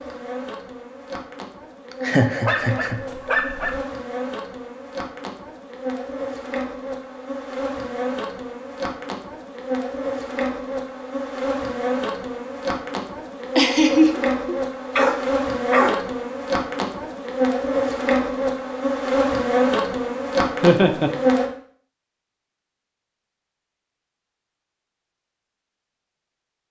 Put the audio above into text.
(no speech)